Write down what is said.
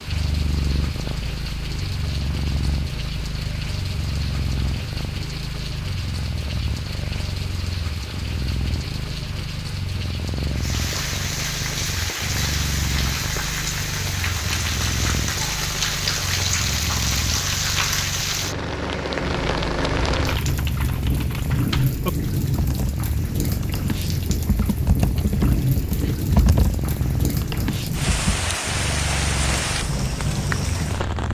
(no speech)